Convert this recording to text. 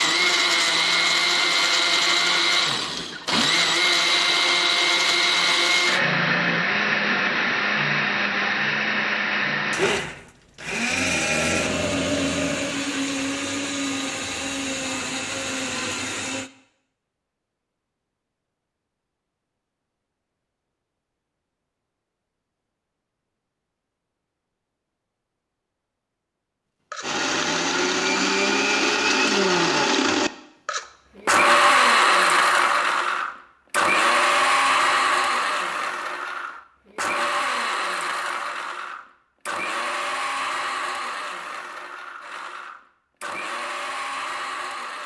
(no speech)